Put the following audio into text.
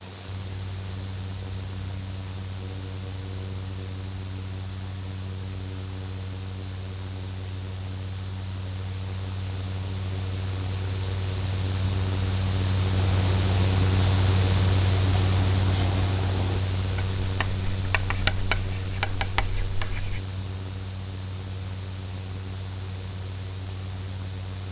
(no speech)